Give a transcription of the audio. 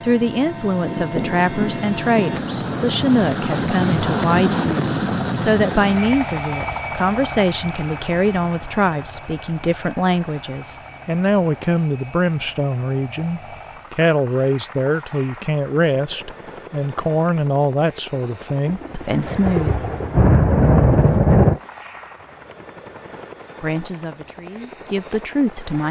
Through the influence of the trappers and traders, the Chinook has come into wide use, so that by means of it, conversation can be carried on with tribes speaking different languages. And now we come to the Brimstone region. Cattle raised there till you can't rest, and corn and all that sort of thing. And smooth. Branches of a tree give the truth to my